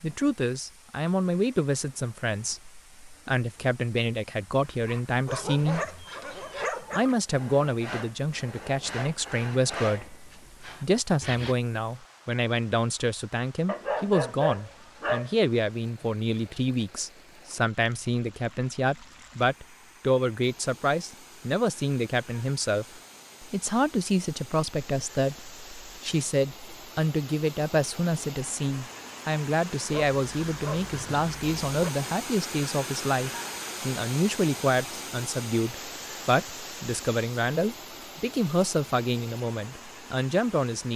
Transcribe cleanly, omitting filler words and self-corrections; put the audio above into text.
The truth is, I am on my way to visit some friends, and if Captain Benedict had got here in time to see me, I must have gone away to the junction to catch the next train westward. Just as I am going now, when I went downstairs to thank him, he was gone, and here we have been for nearly 3 weeks, sometimes seeing the captain's yacht, but, to our great surprise, never seeing the captain himself. "It's hard to see such a prospect as that," she said, "and to give it up as soon as it is seen. I am glad to say I was able to make his last days on earth the happiest days of his life." Being unusually quiet and subdued, but, discovering Randall, became herself again in a moment, and jumped on his knee.